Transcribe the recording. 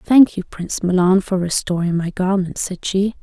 "Thank you, Prince Milan, for restoring my garment," said she.